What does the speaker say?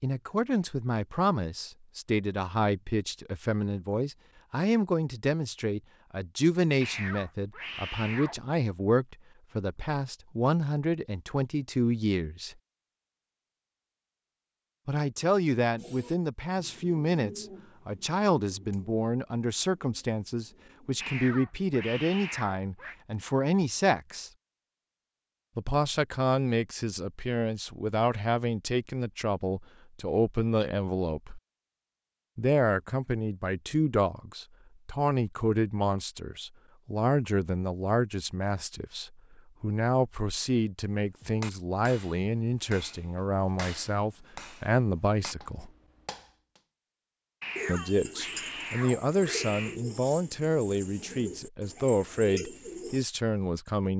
"In accordance with my promise," stated a high-pitched, effeminate voice, "I am going to demonstrate a juvenation method upon which I have worked for the past 122 years. But I tell you that, within the past few minutes, a child has been born under circumstances which can be repeated at any time and for any sex." The Pasha Khan makes his appearance without having taken the trouble to open the envelope. They are accompanied by 2 dogs, tawny-coated monsters, larger than the largest mastiffs, who now proceed to make things lively and interesting around myself and the bicycle. The ditch, and the other son involuntarily retreats as though afraid his turn was coming